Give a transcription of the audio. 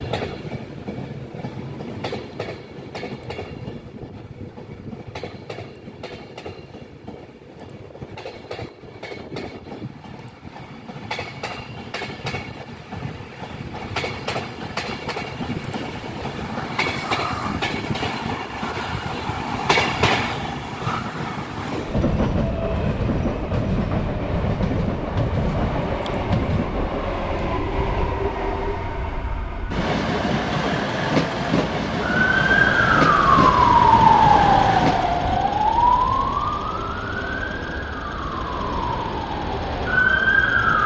(no speech)